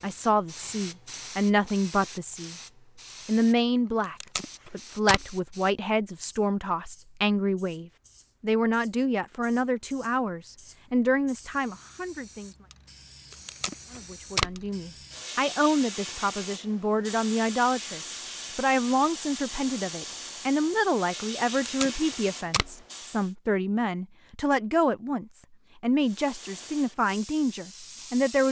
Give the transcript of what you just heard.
I saw the sea, and nothing but the sea. In the main black, but flecked with white heads of storm-tossed, angry wave. They were not due yet for another 2 hours, and during this time 100 things might, one of which would undo me. I own that this proposition bordered on the idolatrous, but I have long since repented of it, and am little likely ever to repeat the offense. Some 30 men, to let go at once, and made gestures signifying danger, and that there was